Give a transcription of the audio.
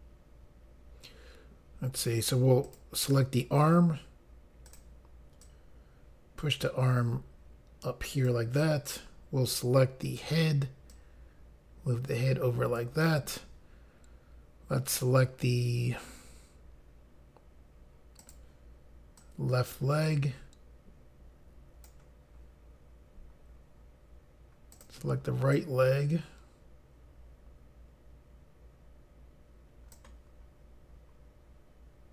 Let's see, so we'll select the arm, push the arm up here like that. We'll select the head, move the head over like that. Let's select the left leg. Select the right leg.